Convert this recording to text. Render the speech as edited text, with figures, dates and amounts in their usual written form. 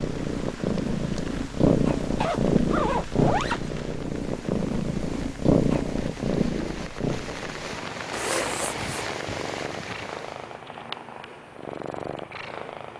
(no speech)